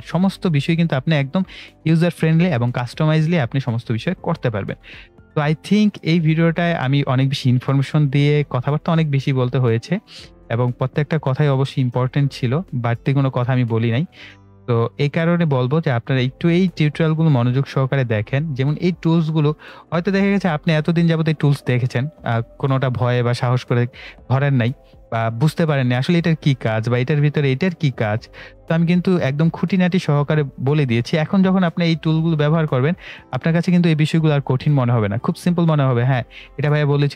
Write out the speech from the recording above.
সমস্ত বিষয় কিন্তু আপনি একদম ইউজার ফ্রেন্ডলি এবং কাস্টমাইজলি আপনি সমস্ত বিষয় করতে পারবেন। তো আই থিঙ্ক এই ভিডিওটায় আমি অনেক বেশি ইনফরমেশন দিয়ে কথাবার্তা অনেক বেশি বলতে হয়েছে এবং প্রত্যেকটা কথাই অবশ্যই ইম্পর্টেন্ট ছিল, বাড়তি কোনো কথা আমি বলি নাই। তো এই কারণে বলবো যে আপনারা একটু এই টিউটোরিয়ালগুলো মনোযোগ সহকারে দেখেন। যেমন এই টুলসগুলো হয়তো দেখা গেছে আপনি এতদিন যাবত এই টুলস দেখেছেন, কোনোটা ভয়ে বা সাহস করে ধরেন নাই বা বুঝতে পারেননি আসলে এটার কি কাজ বা এটার ভিতরে এটার কি কাজ। তো আমি কিন্তু একদম খুঁটিনাটি সহকারে বলে দিয়েছি। এখন যখন আপনি এই টুলগুলো ব্যবহার করবেন আপনার কাছে কিন্তু এই বিষয়গুলো আর কঠিন মনে হবে না, খুব সিম্পল মনে হবে। হ্যাঁ, এটা ভাইয়া বলেছিল